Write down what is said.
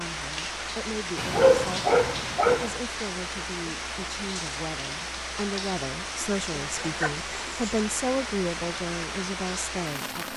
It may be unexpected, as if there were to be a change of weather, and the weather, socially speaking, had been so agreeable during Isabel's stay at